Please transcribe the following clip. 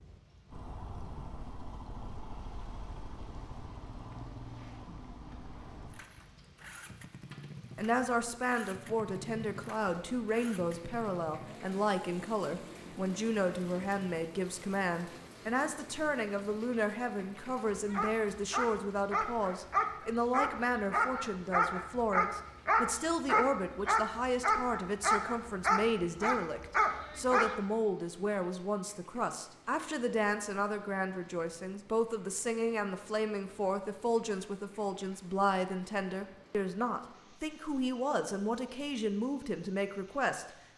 And as our span athwart a tender cloud, 2 rainbows parallel and like in color, when Juno to her handmaid gives command, and as the turning of the lunar heaven covers and bears the shores without a pause, in the like manner fortune does with Florence, but still the orbit which the highest part of its circumference made is derelict, so that the mold is where was once the crust. After the dance and other grand rejoicings, both of the singing and the flaming forth, effulgence with effulgence, blithe and tender, fears not. Think who he was, and what occasion moved him to make request,